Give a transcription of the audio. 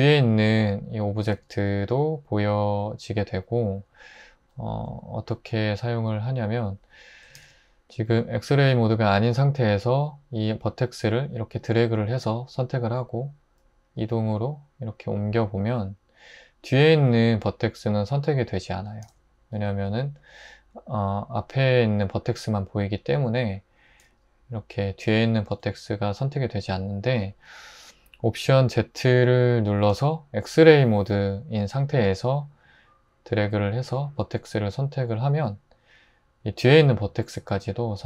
위에 있는 이 오브젝트도 보여지게 되고, 어떻게 사용을 하냐면, 지금 엑스레이 모드가 아닌 상태에서 이 버텍스를 이렇게 드래그를 해서 선택을 하고 이동으로 이렇게 옮겨 보면 뒤에 있는 버텍스는 선택이 되지 않아요. 왜냐하면은 앞에 있는 버텍스만 보이기 때문에 이렇게 뒤에 있는 버텍스가 선택이 되지 않는데, 옵션 Z를 눌러서 엑스레이 모드인 상태에서 드래그를 해서 버텍스를 선택을 하면 이 뒤에 있는 버텍스까지도